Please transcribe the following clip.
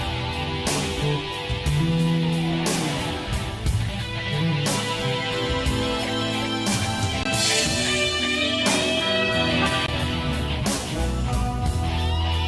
(no speech)